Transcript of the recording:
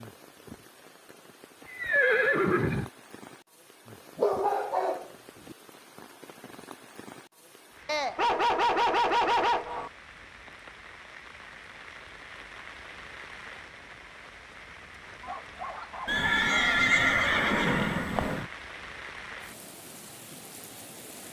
(no speech)